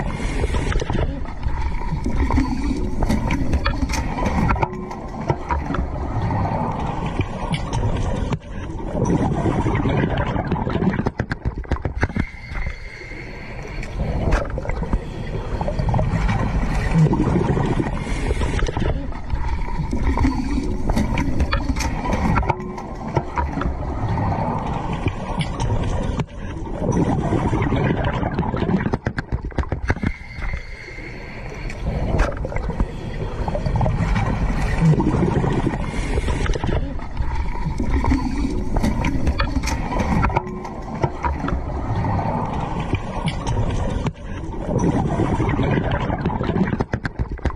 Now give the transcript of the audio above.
(no speech)